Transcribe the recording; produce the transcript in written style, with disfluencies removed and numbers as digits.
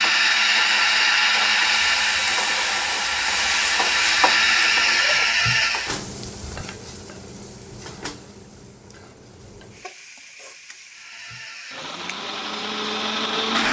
(no speech)